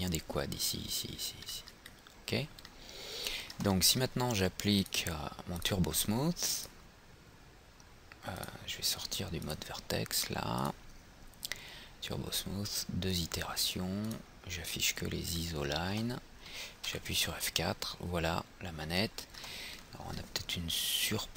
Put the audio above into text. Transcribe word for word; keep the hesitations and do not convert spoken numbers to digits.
Il y a des quads ici, ici, ici, ici. Ok. Donc si maintenant j'applique euh, mon Turbo Smooth, euh, je vais sortir du mode Vertex là. Turbo Smooth, deux itérations. J'affiche que les isolines. J'appuie sur F quatre. Voilà la manette. Alors on a peut-être une surprise.